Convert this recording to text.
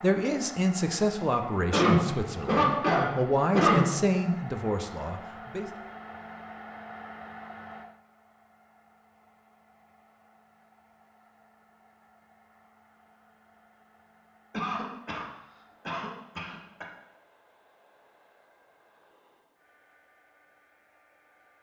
There is in successful operation in Switzerland a wise and sane divorce law based